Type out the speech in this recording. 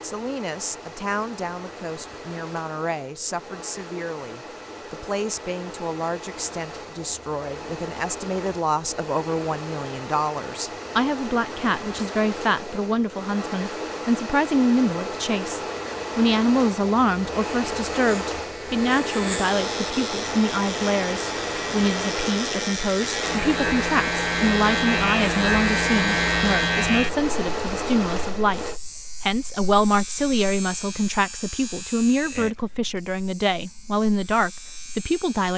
Salinas, a town down the coast near Monterey, suffered severely, the place being to a large extent destroyed, with an estimated loss of over $1 million. I have a black cat which is very fat but a wonderful huntsman, and surprisingly nimble at the chase. When the animal is alarmed or first disturbed, it naturally dilates the pupils and the eye glares. When it is appeased or composed, the pupil contracts, and the light in the eye is no longer seen. The nerve is most sensitive to the stimulus of light. Hence, a well-marked ciliary muscle contracts the pupil to a mere vertical fissure during the day, while in the dark, the pupil dilates